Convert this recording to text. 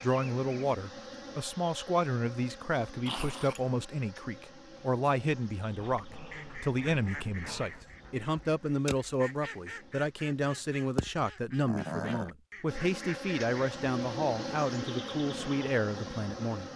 Drawing little water, a small squadron of these craft could be pushed up almost any creek, or lie hidden behind a rock, till the enemy came in sight. It humped up in the middle so abruptly that I came down sitting with a shock that numbed me for the moment. With hasty feet, I rushed down the hall, out into the cool, sweet air of the planet morning.